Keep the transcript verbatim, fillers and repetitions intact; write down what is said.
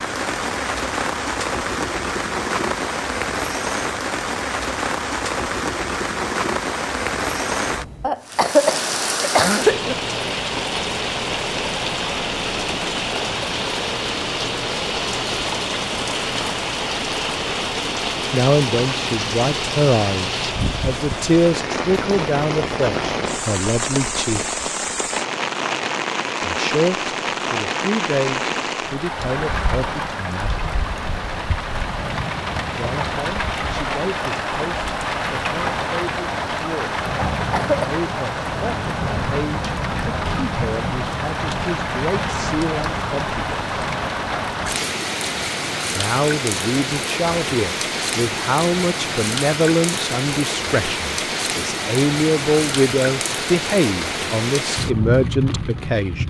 Now and then she wiped her eyes as the tears trickled down afresh her lovely cheek. In short, in a few days she became a perfect mother. Thereupon she gave his host the her favourite walk, and made her perfect page the keeper of His Majesty's great seal and confidence. Now the reader shall hear with how much benevolence and discretion this amiable widow behaved on this emergent occasion.